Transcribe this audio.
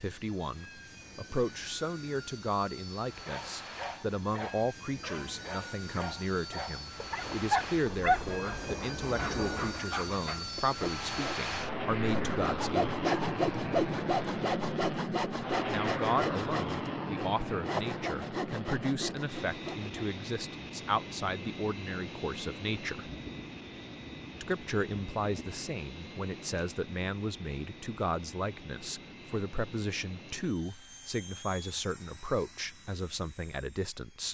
51. Approach so near to God in likeness, that among all creatures nothing comes nearer to him. It is clear, therefore, that intellectual creatures alone, properly speaking, are made to God's image. Now God alone, the author of nature, can produce an effect into existence outside the ordinary course of nature. Scripture implies the same when it says that man was made to God's likeness, for the preposition to signifies a certain approach, as of something at a distance.